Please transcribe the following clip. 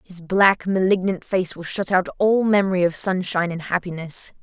His black, malignant face will shut out all memory of sunshine and happiness.